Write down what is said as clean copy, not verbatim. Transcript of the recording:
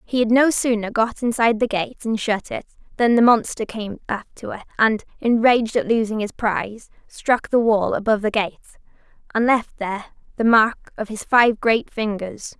He had no sooner got inside the gate and shut it than the monster came up to it and, enraged at losing his prize, struck the wall above the gate, and left there the mark of his 5 great fingers.